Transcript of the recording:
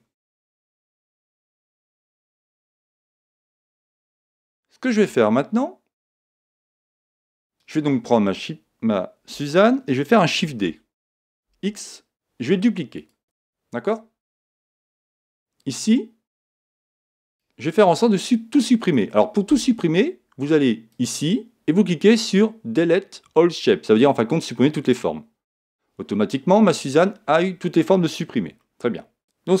Ce que je vais faire maintenant, je vais donc prendre ma Suzanne et je vais faire un Shift D. X, je vais dupliquer. D'accord? Ici, je vais faire en sorte de tout supprimer. Alors pour tout supprimer, vous allez ici et vous cliquez sur Delete All Shapes. Ça veut dire en fin de compte supprimer toutes les formes. Automatiquement, ma Suzanne a eu toutes les formes de supprimer. Très bien. Donc